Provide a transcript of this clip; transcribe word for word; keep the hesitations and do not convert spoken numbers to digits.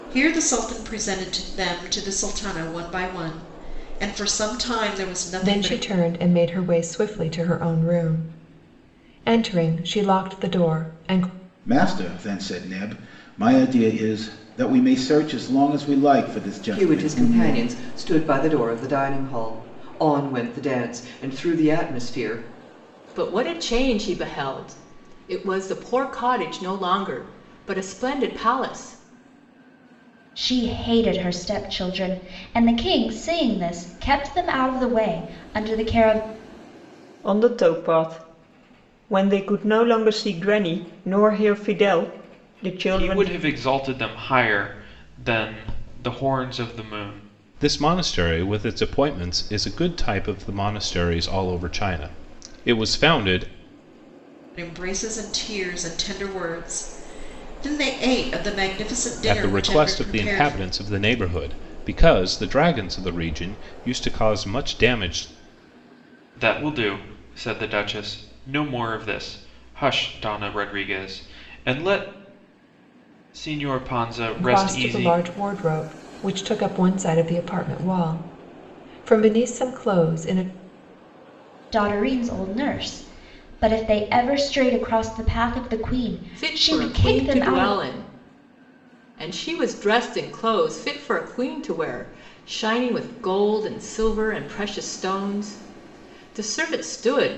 Here the Sultan presented them to the Sultana one by one, and for some time there was nothing. Then she turned and made her way swiftly to her own room. Entering, she locked the door and... Master, then said Neb, my idea is that we may search as long as we like for this gentleman. Hugh and his companions stood by the door of the dining hall. On went the dance, and through the atmosphere. But what a change he beheld! It was the poor cottage no longer, but a splendid palace. She hated her stepchildren, and the king, seeing this, kept them out of the way, under the care of... On the towpath. When they could no longer see Granny, nor hear Fidel, the children... He would have exalted them higher than the horns of the moon. This monastery, with its appointments, is a good type of the monasteries all over China. It was founded... embraces and tears and tender words. Then they ate of the magnificent dinner at the request of the inhabitants of the neighborhood, because the dragons of the region used to cause much damage. That will do, said the Duchess. No more of this. Hush, Donna Rodriguez, and let Senor Panza rest easy. Crossed to the large wardrobe, which took up one side of the apartment wall. From beneath some clothes in a... Daughterin's old nurse. But if they ever strayed across the path of the queen, fit she would kick them out. Dwell in. And she was dressed in clothes fit for a queen to wear, shining with gold and silver and precious stones. The servant stood